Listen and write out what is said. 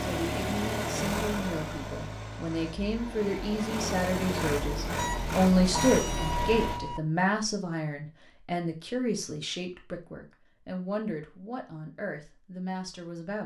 for the ignorant, sinful mill people, when they came for their easy Saturday's wages, only stood and gaped at the mass of iron and the curiously shaped brickwork, and wondered what on earth the master was about.